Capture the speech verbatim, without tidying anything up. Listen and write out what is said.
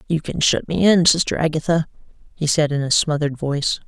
"You can shut me in, Sister Agatha," he said in a smothered voice.